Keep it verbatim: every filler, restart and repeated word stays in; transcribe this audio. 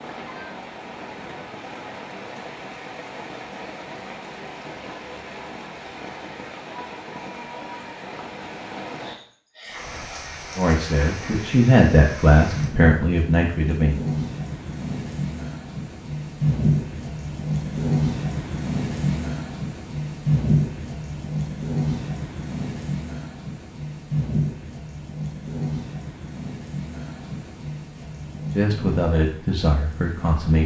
Nora said that she had that flask, apparently of nitrate of ink. Just without a desire for consummation.